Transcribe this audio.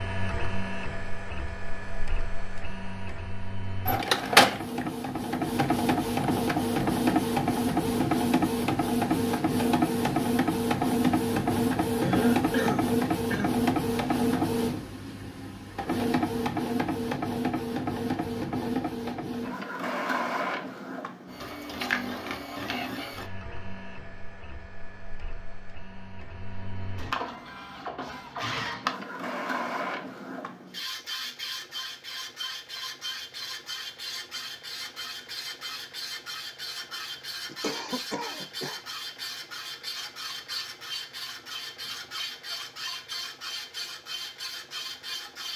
(no speech)